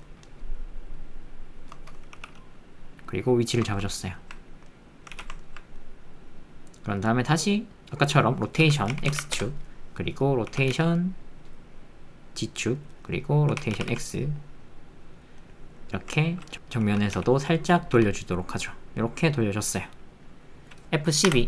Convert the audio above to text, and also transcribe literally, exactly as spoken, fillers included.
그리고 위치를 잡아줬어요. 그런 다음에 다시 아까처럼 로테이션 X축, 그리고 로테이션 G축, 그리고 로테이션 X, 이렇게 정면에서도 살짝 돌려주도록 하죠. 이렇게 돌려줬어요. 에프 십이